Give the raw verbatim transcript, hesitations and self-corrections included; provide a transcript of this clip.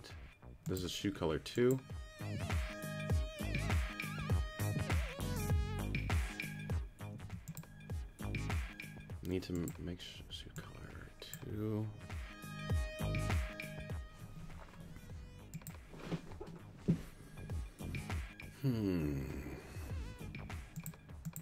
This is shoe color two. Need to make shoe color two. Hmm.